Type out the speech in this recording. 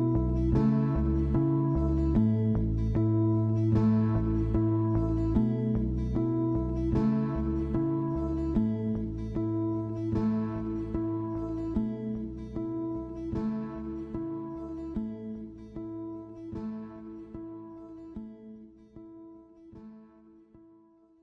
(no speech)